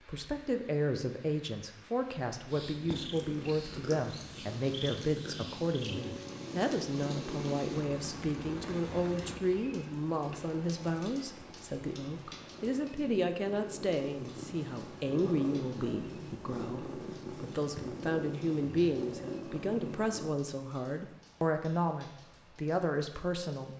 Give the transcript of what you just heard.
Prospective heirs of agents forecast what the use will be worth to them and make their bids accordingly. "That is not a polite way of speaking to an old tree with moss on his boughs," said the Oak. "It is a pity I cannot stay and see how angry you will be," he growled. "But those confounded human beings have begun to press one so hard." "More economic. The other is personal.